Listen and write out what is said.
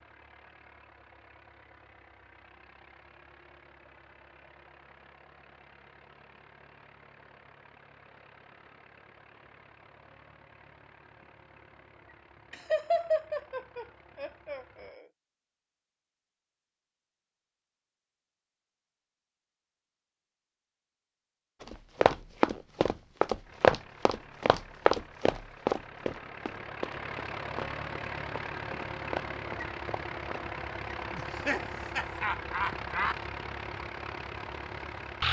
(no speech)